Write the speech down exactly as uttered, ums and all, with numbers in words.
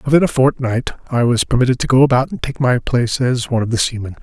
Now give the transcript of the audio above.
Within a fortnight, I was permitted to go about and take my place as one of the seamen.